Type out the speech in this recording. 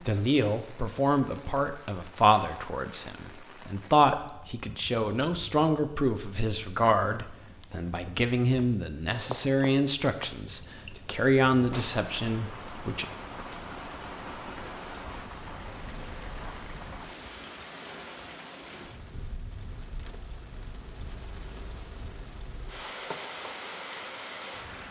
Galileo performed the part of a father towards him, and thought he could show no stronger proof of his regard than by giving him the necessary instructions to carry on the deception which